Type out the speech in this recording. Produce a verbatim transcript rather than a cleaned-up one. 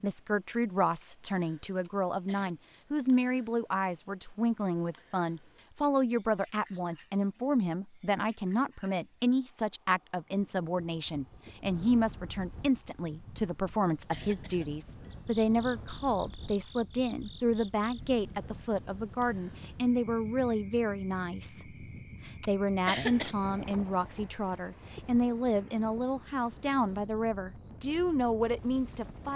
Miss Gertrude Ross, turning to a girl of nine, whose merry blue eyes were twinkling with fun. "Follow your brother at once, and inform him that I cannot permit any such act of insubordination, and he must return instantly to the performance of his duties." But they never called. They slipped in through the back gate at the foot of the garden, and they were really very nice. They were Nat and Tom and Roxy Trotter, and they lived in a little house down by the river. "Do you know what it means to fight?"